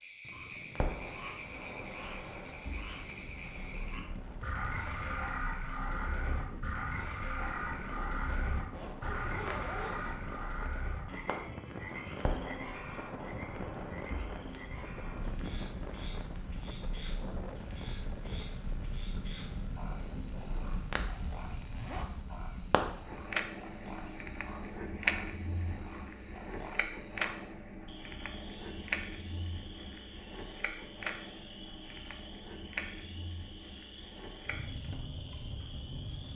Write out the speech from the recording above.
(no speech)